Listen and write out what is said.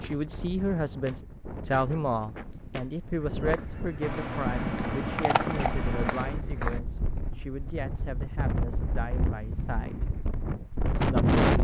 She would see her husband, tell him all, and if he was ready to forgive the crime which she had committed in her blind ignorance, she would yet have the happiness of dying by his side.